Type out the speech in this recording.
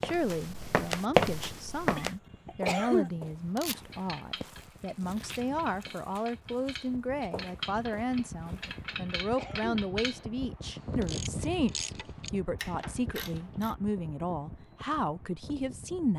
Surely, for a monkish song, their melody is most odd. Yet monks they are, for all are clothed in grey, like Father Anselm, and the rope round the waist of each. Mother of saints! Hubert thought secretly, not moving at all. How could he have seen that?